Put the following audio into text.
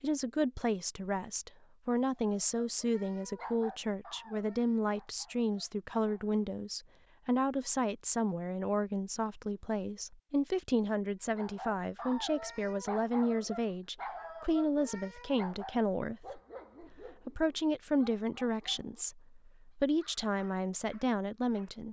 It is a good place to rest, for nothing is so soothing as a cool church where the dim light streams through colored windows, and out of sight somewhere an organ softly plays. In 1575, when Shakespeare was 11 years of age, Queen Elizabeth came to Kenilworth, approaching it from different directions, but each time I am set down at Leamington.